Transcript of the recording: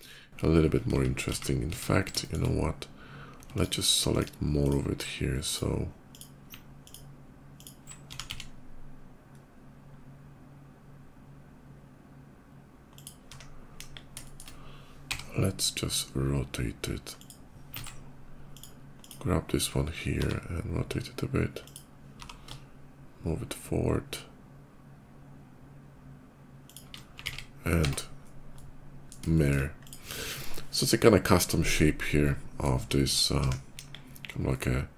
a little bit more interesting. In fact, you know what? Let's just select more of it here. So let's just rotate it. Grab this one here and rotate it a bit. Move it forward. And mirror. So it's a kind of custom shape here of this, kind of like a